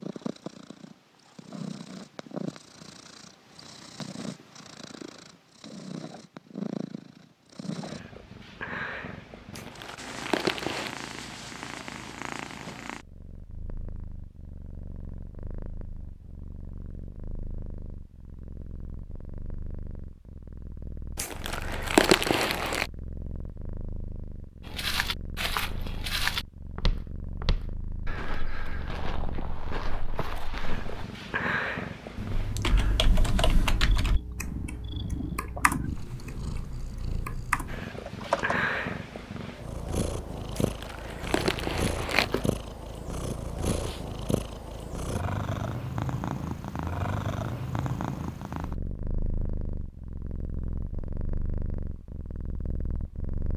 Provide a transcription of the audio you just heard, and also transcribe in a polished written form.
(no speech)